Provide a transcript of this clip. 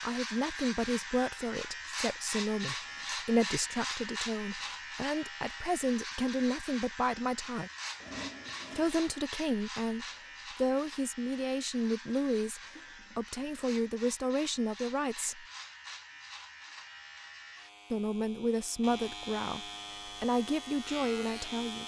"I have nothing but his word for it," said Sir Norman, in a distracted tone, "and at present can do nothing but bite my tongue. Tell them to the king, and, through his mediation with Louis, obtain for you the restoration of your rights." Sir Norman with a smothered growl, "And I give you joy when I tell you